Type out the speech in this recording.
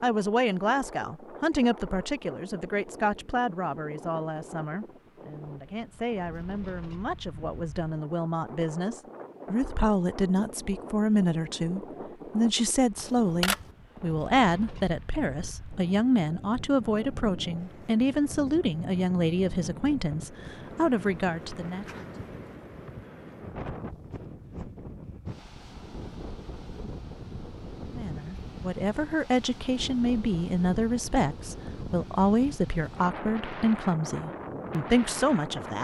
I was away in Glasgow, hunting up the particulars of the great Scotch plaid robberies all last summer, and I can't say I remember much of what was done in the Wilmot business. Ruth Powlett did not speak for a minute or two, and then she said slowly, "We will add that at Paris, a young man ought to avoid approaching and even saluting a young lady of his acquaintance, out of regard to the natural..." Whatever her education may be in other respects, will always appear awkward and clumsy. You think so much of that.